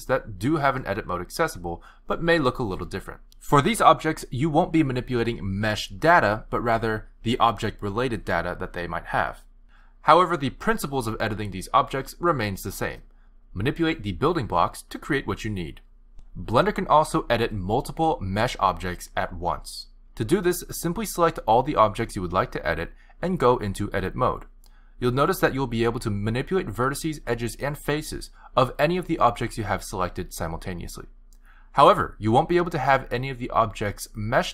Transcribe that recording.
that do have an edit mode accessible, but may look a little different. For these objects, you won't be manipulating mesh data, but rather the object-related data that they might have. However, the principles of editing these objects remains the same. Manipulate the building blocks to create what you need. Blender can also edit multiple mesh objects at once. To do this, simply select all the objects you would like to edit and go into edit mode. You'll notice that you'll be able to manipulate vertices, edges, and faces of any of the objects you have selected simultaneously. However, you won't be able to have any of the objects mesh